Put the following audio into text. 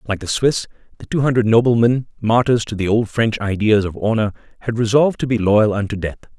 Like the Swiss, the 200 noblemen, martyrs to the old French ideas of honor, had resolved to be loyal unto death.